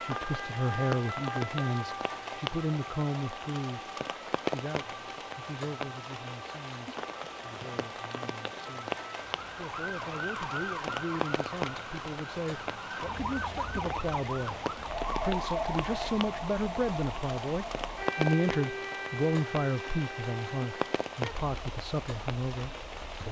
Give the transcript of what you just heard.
She twisted her hair with eager hands. She put in the comb with glue. She's out. She's over to give me signs to the boy at the Union at Sea. Therefore, if I were to do what was rude and dishonest, people would say, "What could you expect of a plowboy? The prince ought to be just so much better bred than a plowboy." When we entered, a glowing fire of peat was on the hearth, and a pot with the supper hung over it.